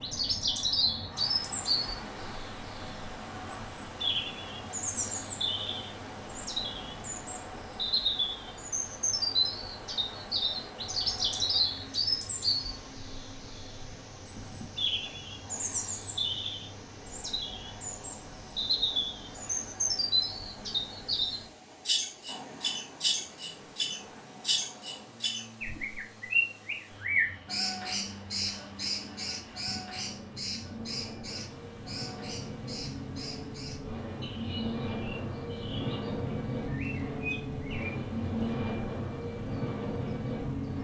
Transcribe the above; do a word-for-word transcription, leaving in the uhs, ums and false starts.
(no speech)